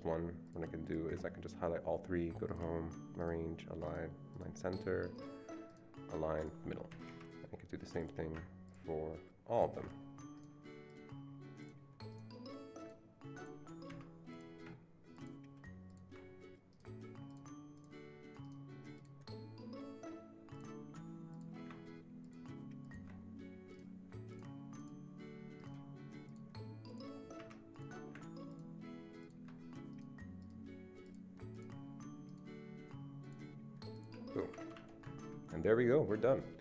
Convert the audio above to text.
What I can do is I can just highlight all three, go to home, arrange, align center, align middle. I can do the same thing for all of them. Boom. And there we go, we're done.